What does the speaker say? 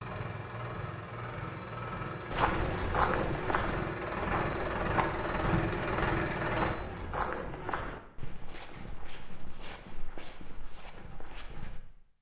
(no speech)